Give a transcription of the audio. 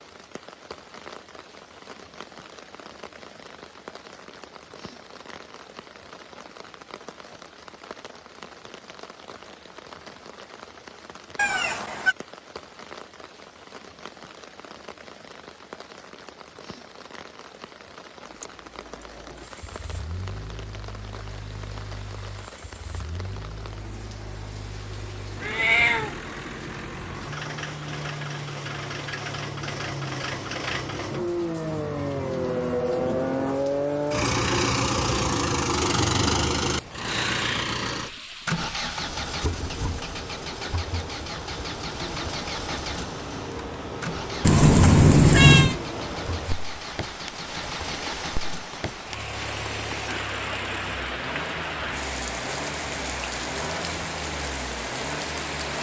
(no speech)